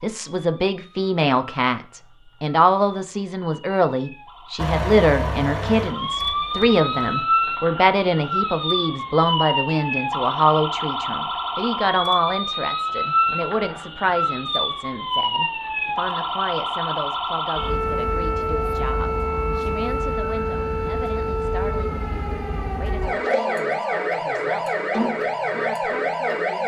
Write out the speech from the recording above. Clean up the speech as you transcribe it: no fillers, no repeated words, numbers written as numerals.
This was a big female cat, and although the season was early, she had litter, and her kittens, 3 of them, were bedded in a heap of leaves blown by the wind into a hollow tree trunk. He got them all interested, and it wouldn't surprise him, so Sim said, if on the quiet some of those plug uglies would agree to do the job. She ran to the window, evidently startling the people, right as the children startled herself.